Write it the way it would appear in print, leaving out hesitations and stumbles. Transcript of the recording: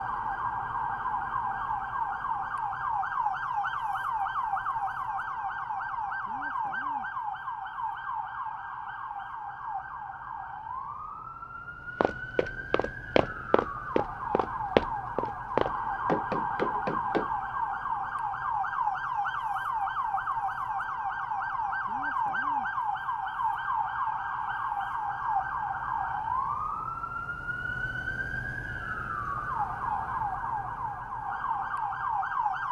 (no speech)